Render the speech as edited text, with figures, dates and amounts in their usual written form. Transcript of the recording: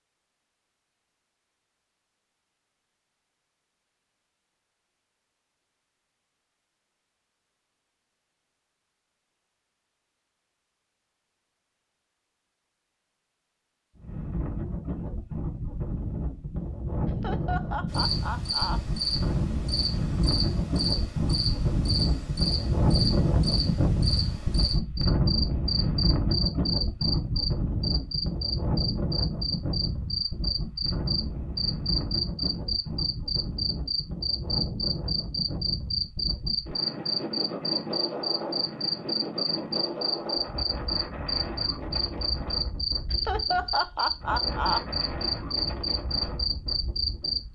(no speech)